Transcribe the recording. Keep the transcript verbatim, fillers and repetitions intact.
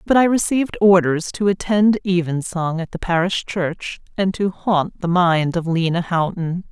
but I received orders to attend evensong at the parish church and to haunt the mind of Lena Houghton.